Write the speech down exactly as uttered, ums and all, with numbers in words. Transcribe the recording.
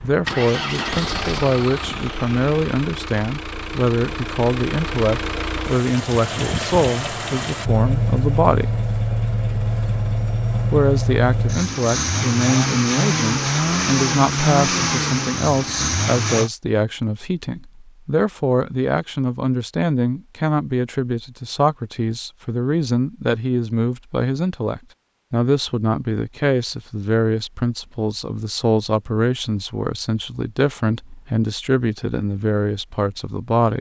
Therefore, the principle by which we primarily understand, whether it be called the intellect or the intellectual soul, is the form of the body. Whereas the active intellect remains in the agent, and does not pass into something else, as does the action of heating. Therefore, the action of understanding cannot be attributed to Socrates for the reason that he is moved by his intellect. Now this would not be the case if the various principles of the soul's operations were essentially different and distributed in the various parts of the body.